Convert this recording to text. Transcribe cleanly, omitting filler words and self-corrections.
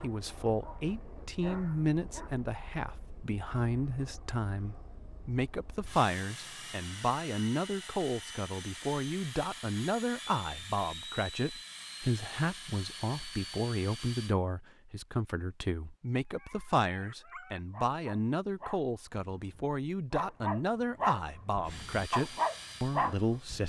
He was full 18 minutes and a half behind his time. Make up the fires and buy another coal scuttle before you dot another I, Bob Cratchit. His hat was off before he opened the door, his comforter too. Make up the fires and buy another coal scuttle before you dot another I, Bob Cratchit. Poor little sister.